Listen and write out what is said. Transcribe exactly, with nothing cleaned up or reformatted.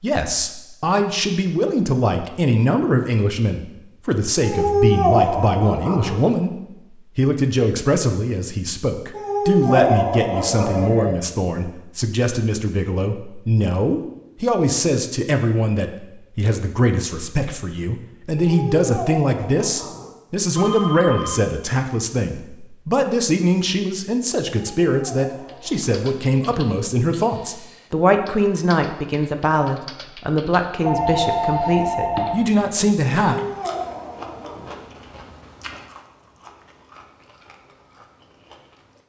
Yes, I should be willing to like any number of Englishmen for the sake of being liked by one Englishwoman. He looked at Joe expressively as he spoke. Do let me get you something more, Miss Thorne, suggested Mister Bigelow. No? He always says to everyone that he has the greatest respect for you, and then he does a thing like this? Missus Wyndham rarely said a tactless thing, but this evening she was in such good spirits that she said what came uppermost in her thoughts. The White Queen's Knight begins a ballad, and the Black King's Bishop completes it. You do not seem to have...